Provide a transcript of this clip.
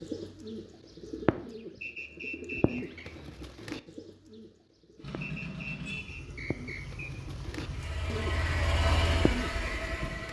(no speech)